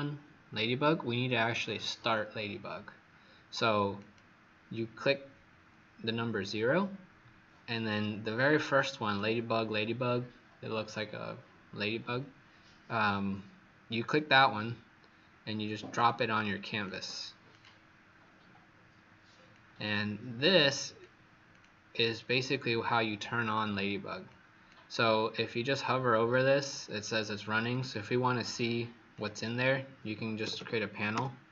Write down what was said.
Ladybug, we need to actually start Ladybug. So you click the number 0, and then the very first one, Ladybug, it looks like a ladybug. You click that one, and you just drop it on your canvas. And this is basically how you turn on Ladybug. So if you just hover over this, it says it's running. So if we want to see what's in there, you can just create a panel